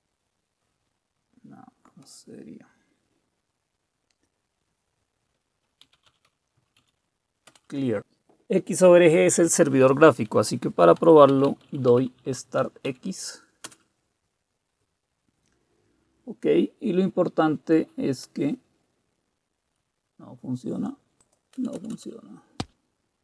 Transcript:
No, ¿cómo sería? Clear. X sobre G es el servidor gráfico, así que para probarlo doy Start X. Ok, y lo importante es que no funciona.